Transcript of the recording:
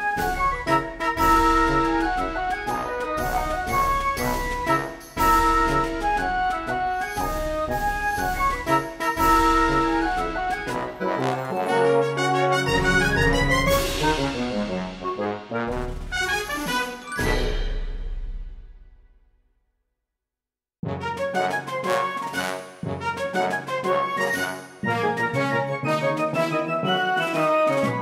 (no speech)